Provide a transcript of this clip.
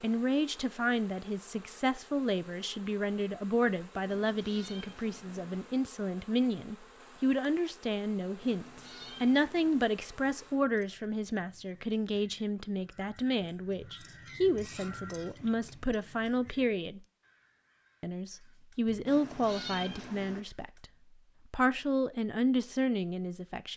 Enraged to find that his successful labours should be rendered abortive by the levities and caprices of an insolent minion, he would understand no hints, and nothing but express orders from his master could engage him to make that demand which, he was sensible, must put a final period to his manners. He was ill qualified to command respect, partial and undiscerning in his affections.